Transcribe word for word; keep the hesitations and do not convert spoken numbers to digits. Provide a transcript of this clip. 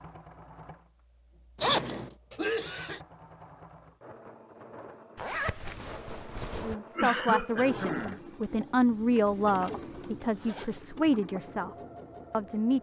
Self-laceration with an unreal love because you persuaded yourself of Dimitri.